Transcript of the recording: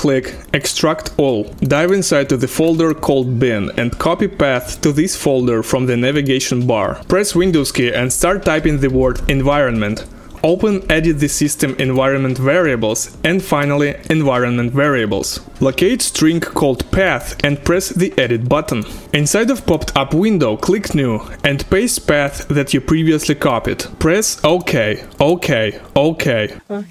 Click Extract All. Dive inside to the folder called bin and copy path to this folder from the navigation bar. Press Windows key and start typing the word environment. Open Edit the System Environment Variables and finally Environment Variables. Locate string called path and press the Edit button. Inside of popped-up window, click New and paste path that you previously copied. Press OK, OK, OK.